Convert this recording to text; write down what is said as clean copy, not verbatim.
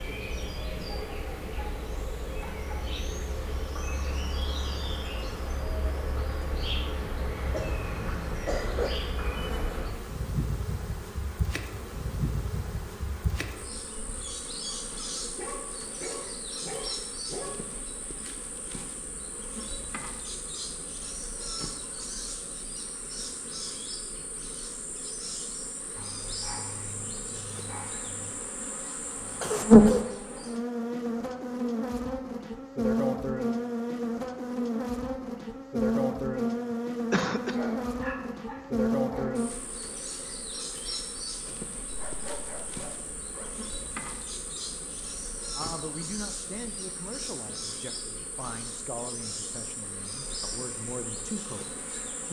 But we do not stand for the commercialized objective of fine, scholarly, and professional names, worth more than 2 kobolds.